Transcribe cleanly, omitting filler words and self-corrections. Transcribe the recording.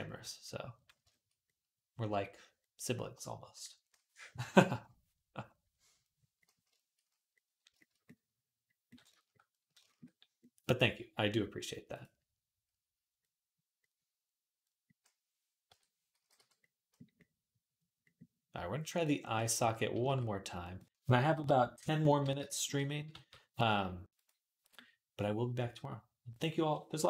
cameras, so we're like siblings almost. But thank you. I do appreciate that. All right, we're going to try the eye socket one more time. And I have about 10 more minutes streaming, but I will be back tomorrow. Thank you all. There's a lot.